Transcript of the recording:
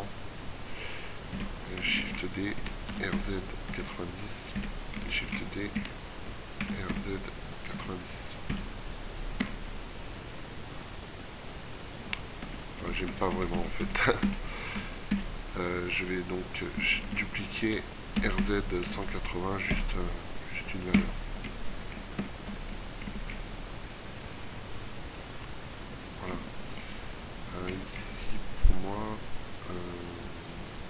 Shift D, RZ 90, Shift D, RZ 90. J'aime pas vraiment en fait. Je vais donc dupliquer RZ 180, juste une valeur. Voilà. Ici pour moi